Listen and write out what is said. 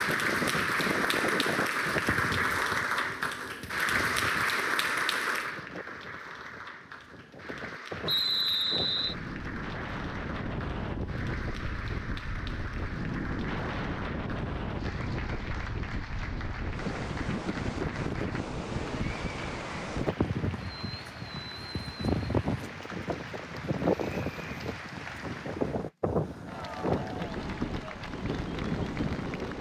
(no speech)